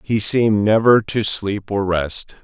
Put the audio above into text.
He seemed never to sleep or rest.